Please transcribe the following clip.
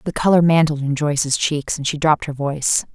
The color mantled in Joyce's cheeks, and she dropped her voice.